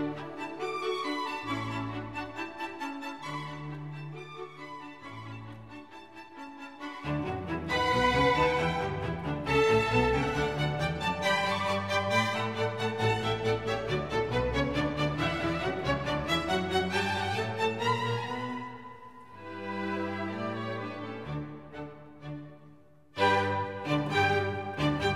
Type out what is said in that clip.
(no speech)